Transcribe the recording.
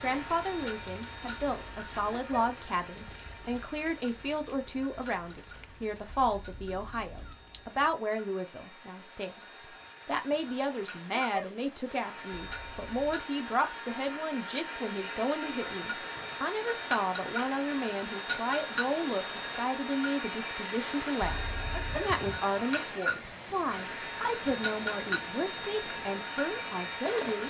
Grandfather Lincoln had built a solid log cabin and cleared a field or two around it, near the Falls of the Ohio, about where Louisville now stands. That made the others mad, and they took after me, but 'Mord' he drops the head one jist when he's goin' to hit me. I never saw but one other man whose quiet, droll look excited in me the disposition to laugh, and that was Artemus Ward. Why, I could no more eat pussy and fruit as they do